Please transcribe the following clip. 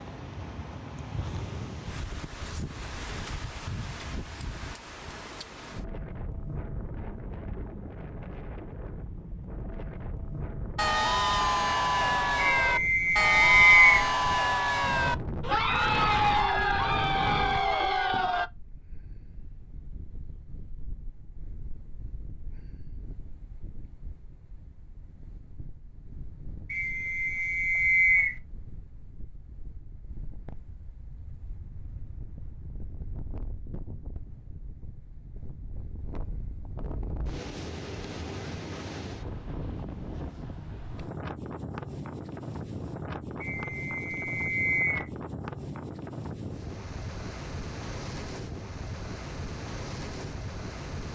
(no speech)